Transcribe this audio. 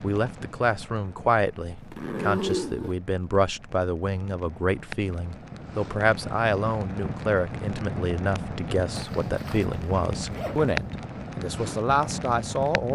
We left the classroom quietly, conscious that we'd been brushed by the wing of a great feeling, though perhaps I alone knew Cleric intimately enough to guess what that feeling was. To an end. This was the last I saw or